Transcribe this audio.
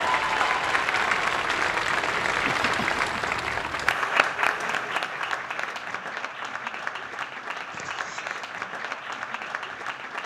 (no speech)